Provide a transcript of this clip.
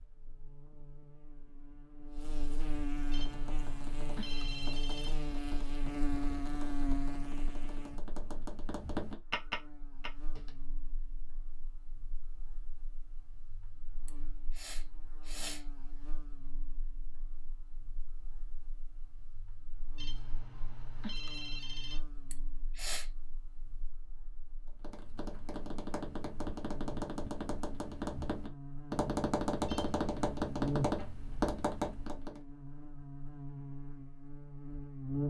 (no speech)